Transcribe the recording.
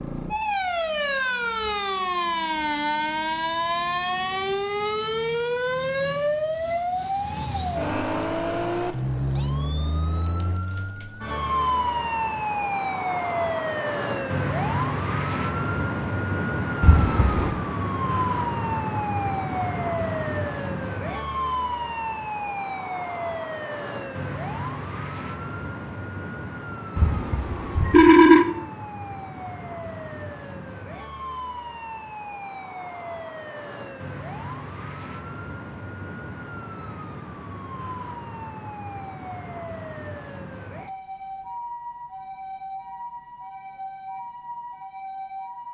(no speech)